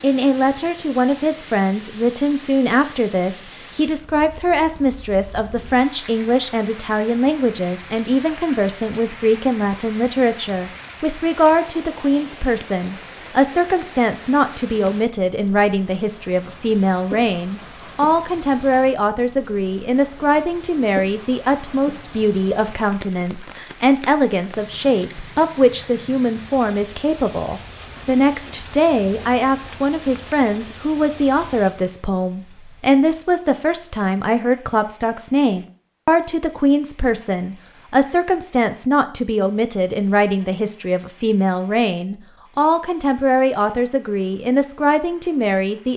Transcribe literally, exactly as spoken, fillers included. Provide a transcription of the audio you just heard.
In a letter to one of his friends, written soon after this, he describes her as mistress of the French, English, and Italian languages, and even conversant with Greek and Latin literature. With regard to the Queen's person, a circumstance not to be omitted in writing the history of a female reign, all contemporary authors agree in ascribing to Mary the utmost beauty of countenance and elegance of shape of which the human form is capable. The next day I asked one of his friends who was the author of this poem, and this was the first time I heard Klopstock's name. With regard to the Queen's person, a circumstance not to be omitted in writing the history of a female reign, all contemporary authors agree in ascribing to Mary the